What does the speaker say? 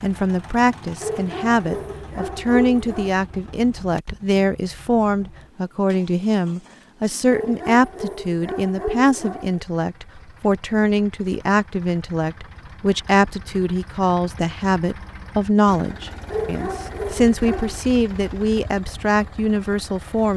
and from the practice and habit of turning to the active intellect, there is formed, according to him, a certain aptitude in the passive intellect for turning to the active intellect, which aptitude he calls the habit of knowledge. Since we perceive that we abstract universal forms